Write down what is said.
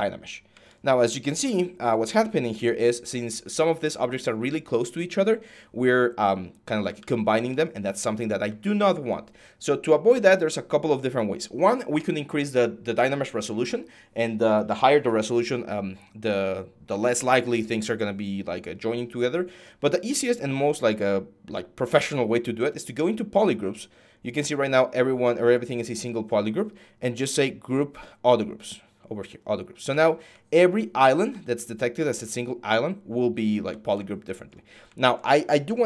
Dynamesh. Now, as you can see, what's happening here is, since some of these objects are really close to each other, we're kind of like combining them, and that's something that I do not want. So to avoid that, there's a couple of different ways. One, we can increase the Dynamesh resolution, and the higher the resolution, the less likely things are going to be like joining together. But the easiest and most like professional way to do it is to go into polygroups. You can see right now everything is a single polygroup, and just say group other groups. Over here, other groups. So now every island that's detected as a single island will be like polygroup differently. Now I do want